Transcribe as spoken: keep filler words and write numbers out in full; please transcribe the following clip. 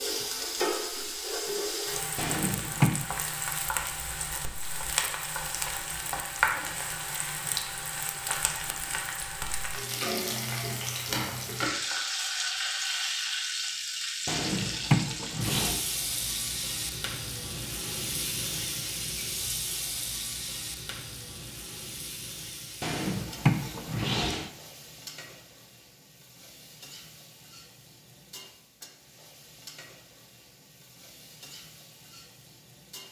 (no speech)